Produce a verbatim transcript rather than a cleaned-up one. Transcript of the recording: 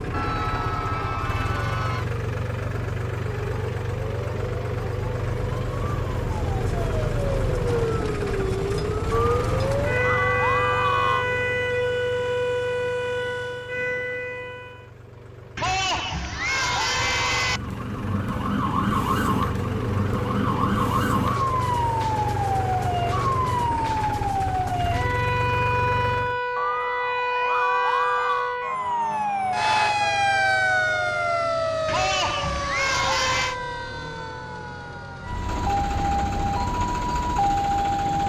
(no speech)